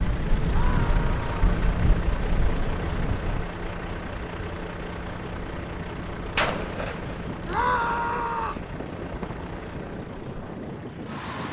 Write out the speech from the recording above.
(no speech)